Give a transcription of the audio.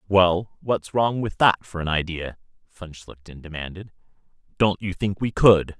Well, what's wrong with that for an idea? Funchslickton demanded. Don't you think we could?